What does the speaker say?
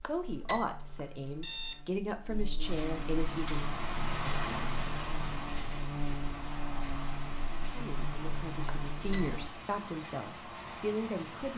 "So he ought," said Eames, getting up from his chair in his eagerness. Coming in the presence of the seniors, stopped himself, feeling that he could